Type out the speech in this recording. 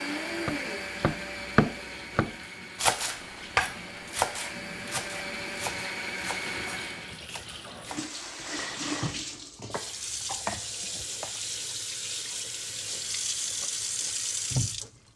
(no speech)